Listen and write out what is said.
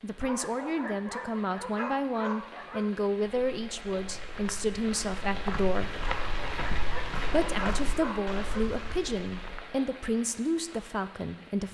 The prince ordered them to come out one by one and go whither each would, and stood himself at the door. But out of the boar flew a pigeon, and the prince loosed the falcon, and the